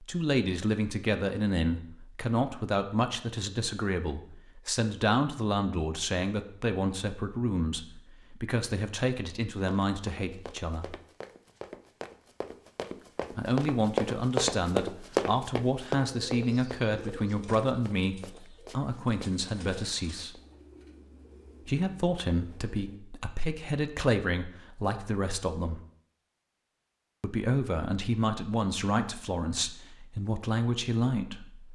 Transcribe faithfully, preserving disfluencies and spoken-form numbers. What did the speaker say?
Two ladies living together in an inn cannot, without much that is disagreeable, send down to the landlord saying that they want separate rooms, because they have taken it into their minds to hate each other. I only want you to understand that after what has this evening occurred between your brother and me, our acquaintance had better cease. She had thought him to be a pig-headed Clavering like the rest of them. It would be over, and he might at once write to Florence in what language he liked.